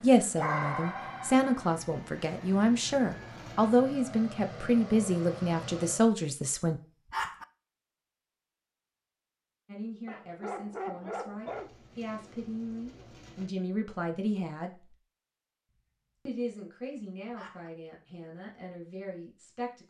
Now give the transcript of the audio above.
"Yes," said her mother. "Santa Claus won't forget you, I'm sure, although he's been kept pretty busy looking after the soldiers this winter. Been in here ever since Columbus, right?" he asked pityingly, and Jimmy replied that he had. "It isn't crazy now," cried Aunt Hannah, and her very spectacles